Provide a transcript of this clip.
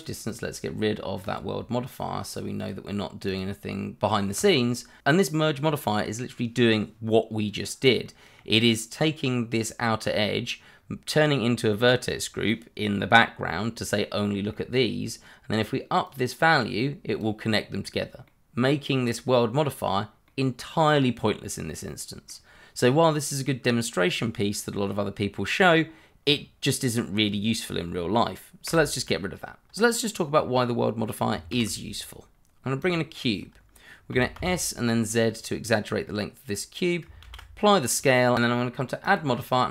distance, let's get rid of that world modifier so we know that we're not doing anything behind the scenes. And this merge modifier is literally doing what we just did. It is taking this outer edge, turning into a vertex group in the background to say only look at these, and then if we up this value, it will connect them together, making this world modifier entirely pointless in this instance. So while this is a good demonstration piece that a lot of other people show, it just isn't really useful in real life. So let's just get rid of that. So let's just talk about why the world modifier is useful. I'm going to bring in a cube. We're going to S and then Z to exaggerate the length of this cube, apply the scale, and then I'm going to come to add modifier